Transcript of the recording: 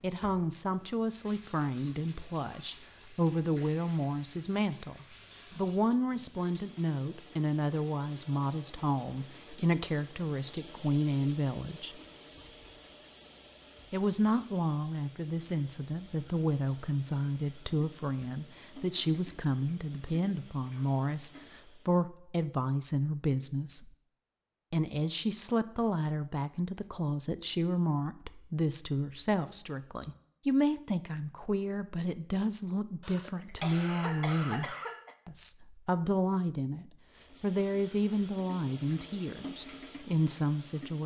It hung sumptuously framed in plush over the Widow Morris's mantel, the one resplendent note in an otherwise modest home in a characteristic Queen Anne village. It was not long after this incident that the widow confided to a friend that she was coming to depend upon Morris for advice in her business. And as she slipped the ladder back into the closet, she remarked this to herself strictly. "You may think I'm queer, but it does look different to me already." Of delight in it, for there is even delight in tears in some situations.